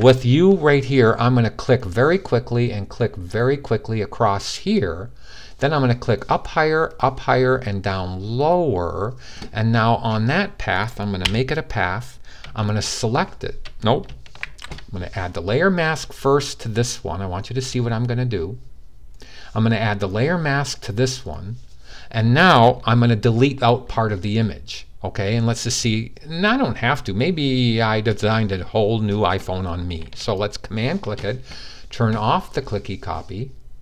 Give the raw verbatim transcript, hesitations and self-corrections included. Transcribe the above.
With you right here, I'm going to click very quickly and click very quickly across here. Then I'm going to click up higher, up higher, and down lower. And now on that path, I'm going to make it a path. I'm going to select it. Nope. I'm going to add the layer mask first to this one. I want you to see what I'm going to do. I'm going to add the layer mask to this one. And now I'm going to delete out part of the image. Okay, and let's just see. And I don't have to. Maybe I designed a whole new iPhone on me. So let's command click it. Turn off the clicky copy.